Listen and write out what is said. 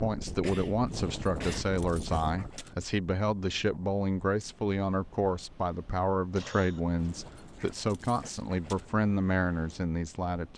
points that would at once have struck a sailor's eye, as he beheld the ship bowling gracefully on her course by the power of the trade winds that so constantly befriend the mariners in these latitudes.